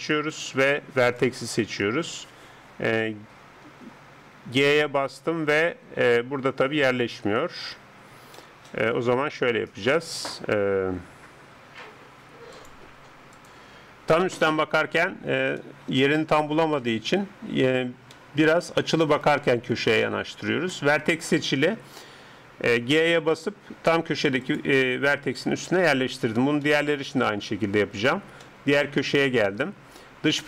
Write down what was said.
seçiyoruz ve vertex'i seçiyoruz. G'ye bastım ve burada tabi yerleşmiyor. O zaman şöyle yapacağız. Tam üstten bakarken yerini tam bulamadığı için biraz açılı bakarken köşeye yanaştırıyoruz. Vertex seçili. G'ye basıp tam köşedeki vertex'in üstüne yerleştirdim. Bunu diğerleri için de aynı şekilde yapacağım. Diğer köşeye geldim. Dış